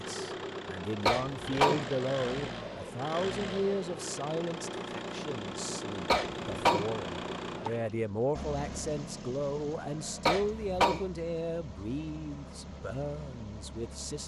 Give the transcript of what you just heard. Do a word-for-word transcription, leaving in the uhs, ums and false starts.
And in yon field below, a thousand years of silenced affection sleep before, where the immortal accents glow, and still the eloquent air breathes, burns with sister.